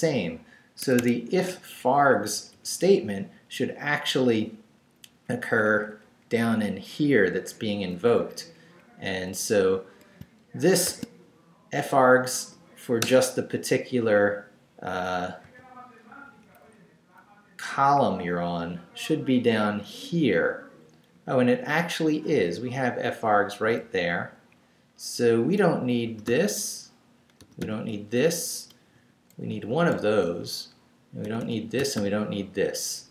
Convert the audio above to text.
same. So the if fargs statement should actually occur down in here that's being invoked. And so this fargs for just the particular column you're on should be down here. Oh, and it actually is. We have fargs right there. So we don't need this. We don't need this. We need one of those. And we don't need this and we don't need this.